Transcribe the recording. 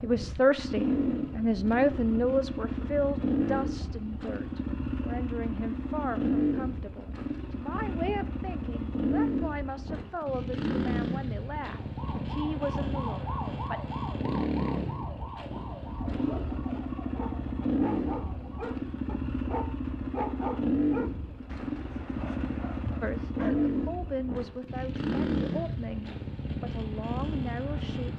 He was thirsty, and his mouth and nose were filled with dust and dirt, rendering him far from comfortable. To my way of thinking, that boy must have followed the two men when they left. He was in the water, but the coal bin was without any opening, but a long, narrow chute